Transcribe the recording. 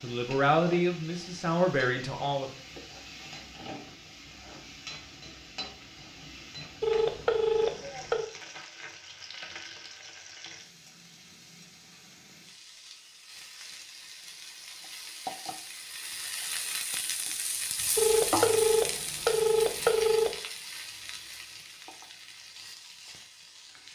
The liberality of Mrs. Sowerberry to all of